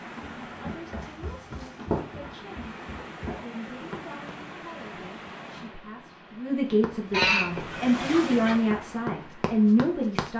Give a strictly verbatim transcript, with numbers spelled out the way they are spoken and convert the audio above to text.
Others tirelessly keep their trim. When day dawned in Holloway, she passed through the gates of the town and through the army outside, and nobody stopped